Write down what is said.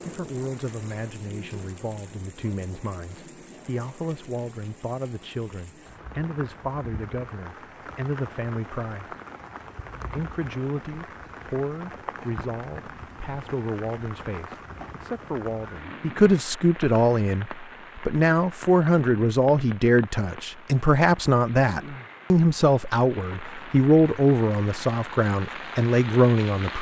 Different worlds of imagination revolved in the two men's minds. Theophilus Waldron thought of the children, and of his father the governor, and of the family pride. Incredulity, horror, resolve passed over Waldron's face, except for Waldron. He could have scooped it all in, but now 400 was all he dared touch, and perhaps not that. Himself outward, he rolled over on the soft ground and lay groaning on the